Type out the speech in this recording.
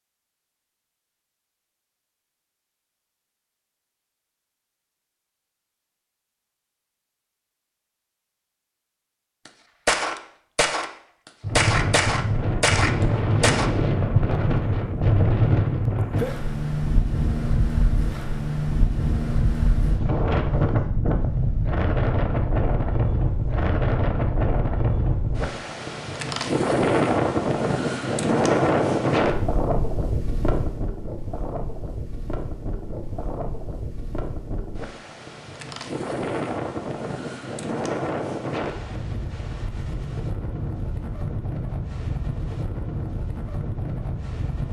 (no speech)